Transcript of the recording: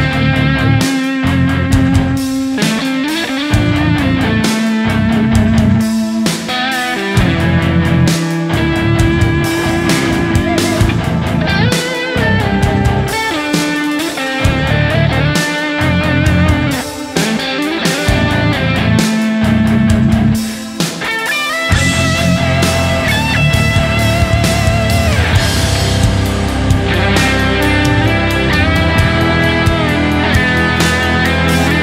(no speech)